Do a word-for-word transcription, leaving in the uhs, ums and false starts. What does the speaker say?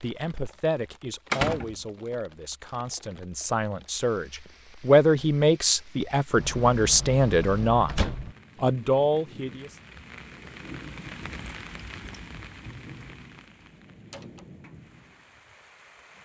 The empathetic is always aware of this constant and silent surge, whether he makes the effort to understand it or not. A dull, hideous...